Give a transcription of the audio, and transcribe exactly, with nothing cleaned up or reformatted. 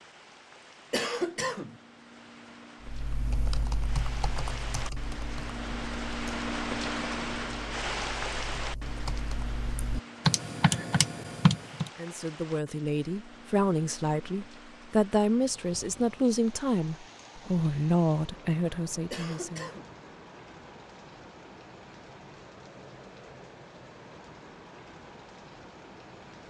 answered the worthy lady, frowning slightly, that thy mistress is not losing time. Oh Lord, I heard her say to herself.